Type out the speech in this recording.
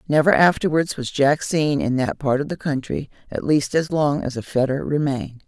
Never afterwards was Jack seen in that part of the country, at least as long as a fetter remained.